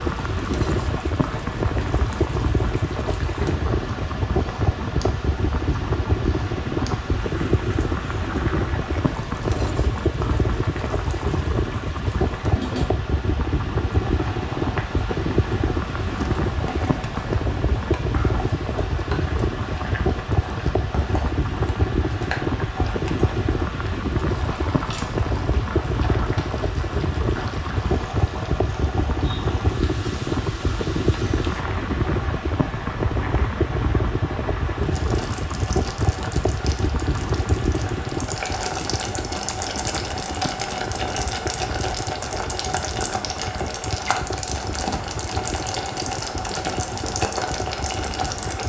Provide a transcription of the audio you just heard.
(no speech)